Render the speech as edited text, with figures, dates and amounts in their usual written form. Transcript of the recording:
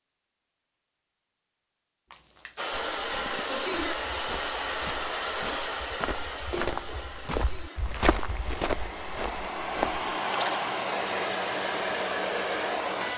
(no speech)